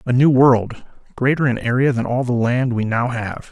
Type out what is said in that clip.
A new world, greater in area than all the land we now have.